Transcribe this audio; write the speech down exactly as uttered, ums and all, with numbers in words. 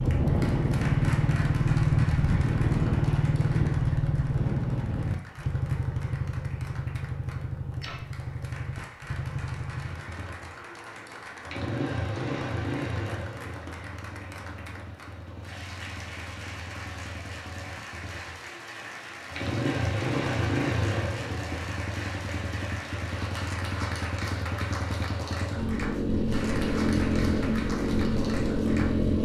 (no speech)